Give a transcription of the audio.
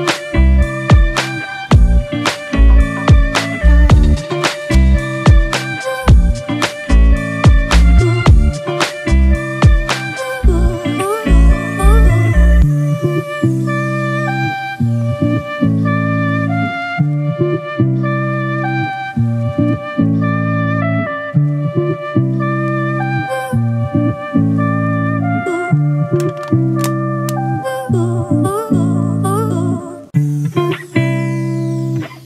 (no speech)